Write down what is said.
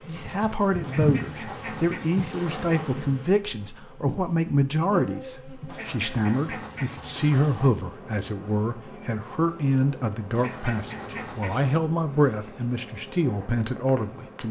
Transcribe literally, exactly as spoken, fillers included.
These half-hearted voters, their easily stifled convictions are what make majorities. She stammered. He could see her hover, as it were, at her end of the dark passage, while I held my breath and Mister Steele panted audibly.